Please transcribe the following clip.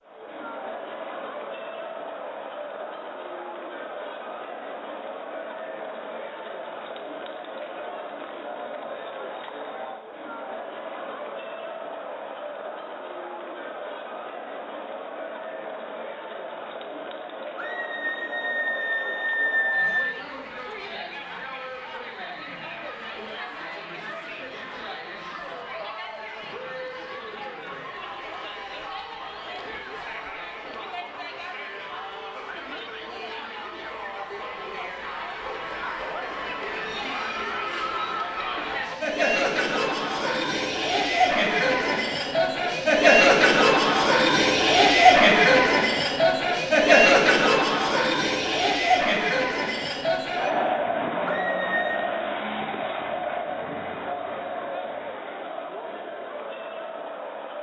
(no speech)